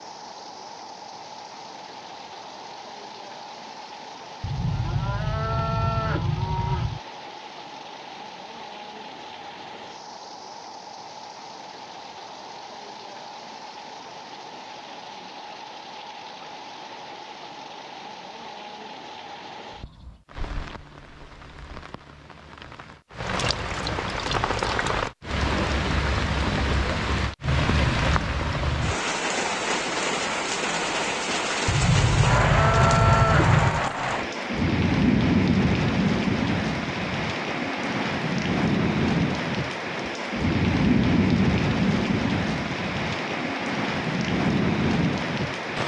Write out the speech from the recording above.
(no speech)